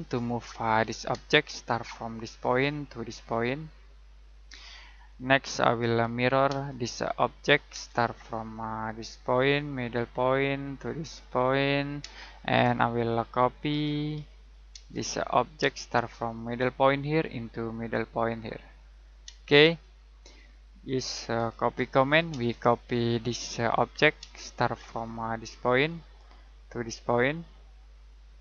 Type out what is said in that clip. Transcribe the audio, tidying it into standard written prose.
to move this object start from this point to this point. Next I will mirror this object start from this point, middle point to this point, and I will copy this object start from middle point here into middle point here. Okay, use copy command. We copy this object start from this point to this point.